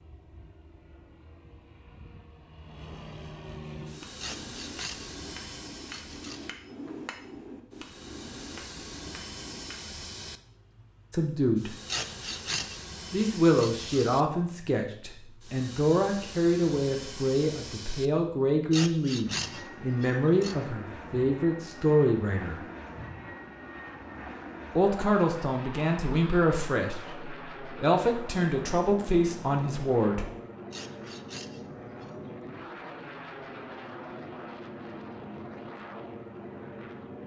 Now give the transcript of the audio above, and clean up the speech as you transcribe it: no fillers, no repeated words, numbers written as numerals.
Subdued. These willows she had often sketched, and Dora carried away a spray of the pale grey-green leaves in memory of her favourite story writer. Old Cardlestone began to whimper afresh. Elphick turned a troubled face on his ward.